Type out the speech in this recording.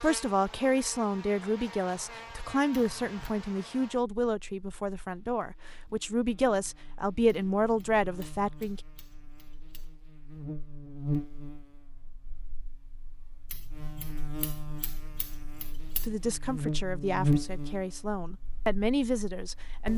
First of all, Carrie Sloane dared Ruby Gillis to climb to a certain point in the huge old willow tree before the front door, which Ruby Gillis, albeit in mortal dread of the fat green to the discomfiture of the aforesaid Carrie Sloane, had many visitors, and